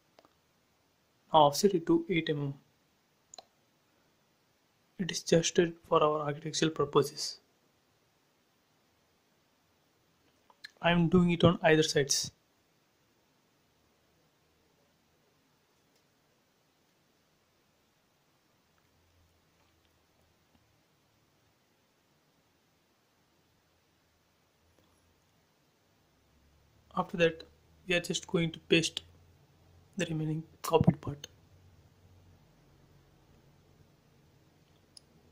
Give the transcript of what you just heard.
offset it to 8 mm. It is just for our architectural purposes. I am doing it on either sides. After that, we are just going to paste the remaining copied part.